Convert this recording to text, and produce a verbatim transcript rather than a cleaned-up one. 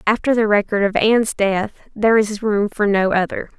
After the record of Anne's death, there is room for no other.